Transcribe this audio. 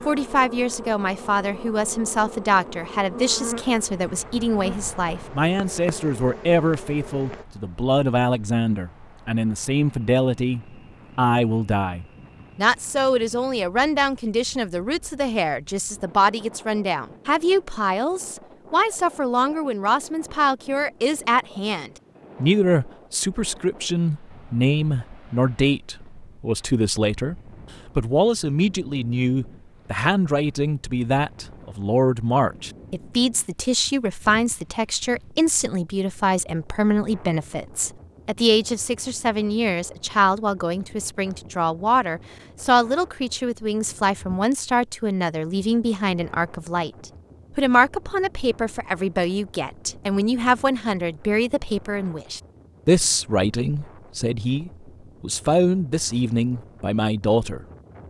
45 years ago, my father, who was himself a doctor, had a vicious cancer that was eating away his life. My ancestors were ever faithful to the blood of Alexander, and in the same fidelity, I will die. Not so, it is only a rundown condition of the roots of the hair, just as the body gets run down. Have you piles? Why suffer longer when Rossman's pile cure is at hand? Neither superscription, name, nor date was to this letter, but Wallace immediately knew the handwriting to be that of Lord March. It feeds the tissue, refines the texture, instantly beautifies, and permanently benefits. At the age of 6 or 7 years, a child, while going to a spring to draw water, saw a little creature with wings fly from one star to another, leaving behind an arc of light. Put a mark upon a paper for every bow you get, and when you have 100, bury the paper and wish. This writing, said he, was found this evening by my daughter.